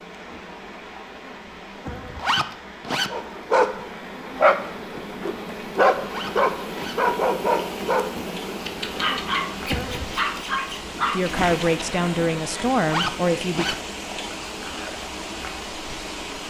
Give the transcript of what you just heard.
Your car breaks down during a storm, or if you